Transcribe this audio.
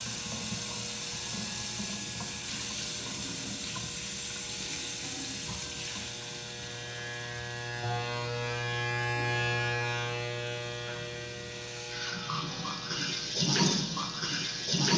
(no speech)